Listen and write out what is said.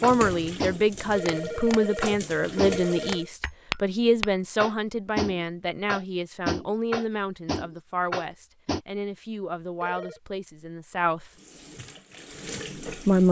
Formerly their big cousin, Puma the Panther, lived in the East, but he has been so hunted by man that now he is found only in the mountains of the Far West and in a few of the wildest places in the South.